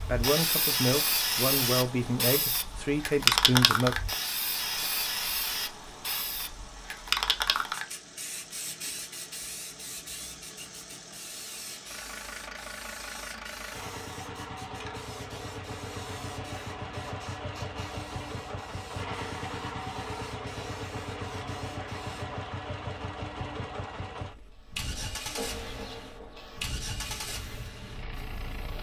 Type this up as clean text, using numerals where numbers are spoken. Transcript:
Add 1 cup of milk, 1 well-beaten egg, 3 tablespoons of milk.